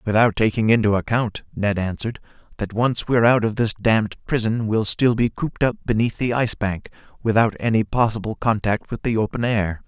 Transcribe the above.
"Without taking into account," Ned answered, "that once we're out of this damned prison we'll still be cooped up beneath the Ice Bank, without any possible contact with the open air."